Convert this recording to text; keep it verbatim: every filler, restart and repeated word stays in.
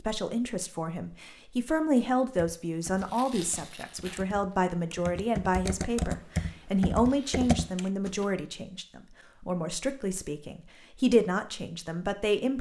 special interest for him. He firmly held those views on all these subjects, which were held by the majority and by his paper, and he only changed them when the majority changed them. Or more strictly speaking, he did not change them, but they